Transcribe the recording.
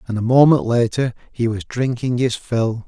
and a moment later he was drinking his fill.